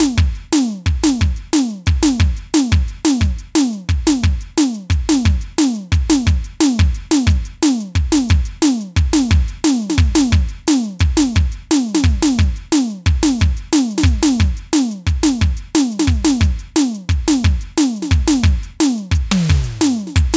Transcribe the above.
(no speech)